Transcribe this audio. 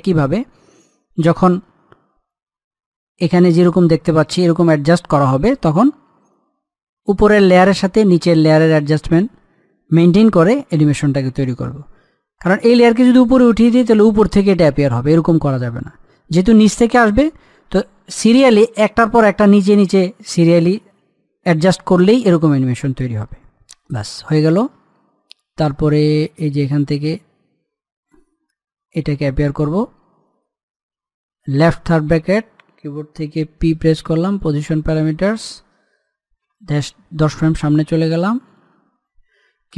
কিভাবে যখন এখানে যেরকম দেখতে পাচ্ছি এরকম অ্যাডজাস্ট করা হবে তখন উপরের লেয়ারের সাথে নিচের লেয়ারের অ্যাডজাস্টমেন্ট মেইনটেইন করে অ্যানিমেশনটাকে তৈরি করব। কারণ এই লেয়ারকে যদি উপরে উঠিয়ে দিই তাহলে উপর থেকে এটা অ্যাপিয়ার হবে, এরকম করা যাবে না। যেহেতু নিচ থেকে আসবে তো সিরিয়ালি একটার পর একটা নিচে নিচে সিরিয়ালি অ্যাডজাস্ট করলেই এরকম অ্যানিমেশন তৈরি হবে। ব্যাস হয়ে গেল। তারপরে এই যে এখান থেকে এটাকে অ্যাপিয়ার করব, লেফট থার্ড ব্র্যাকেট কিবোর্ড থেকে পি প্রেস করলাম, পজিশন প্যারামিটারস 10 ফ্রেম সামনে চলে গেলাম,